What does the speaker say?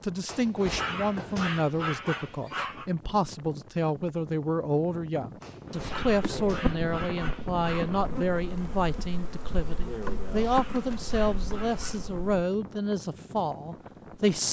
To distinguish one from another was difficult. Impossible to tell whether they were old or young. The cliffs ordinarily imply a not very inviting declivity. They offer themselves less as a road than as a fall. They